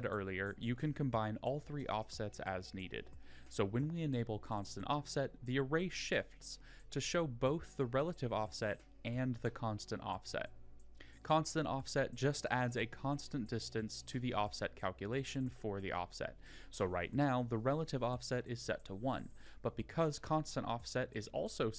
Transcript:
earlier, you can combine all 3 offsets as needed. So when we enable constant offset, the array shifts to show both the relative offset and the constant offset. Constant offset just adds a constant distance to the offset calculation for the offset. So right now, the relative offset is set to 1, but because constant offset is also